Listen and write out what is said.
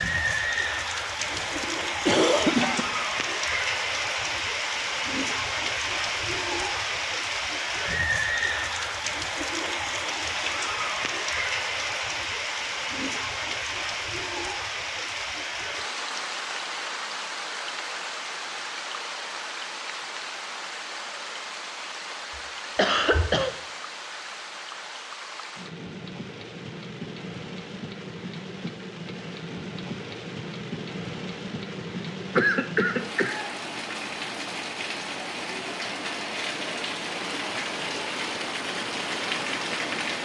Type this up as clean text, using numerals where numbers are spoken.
(no speech)